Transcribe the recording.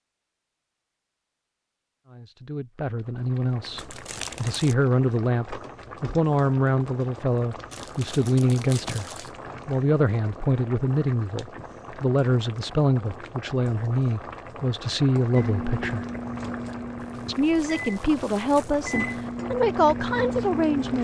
To do it better than anyone else, and to see her under the lamp, with one arm round the little fellow who stood leaning against her, while the other hand pointed with a knitting needle to the letters of the spelling book which lay on her knee, was to see a lovely picture. Music and people to help us, and we'll make all kinds of arrangements.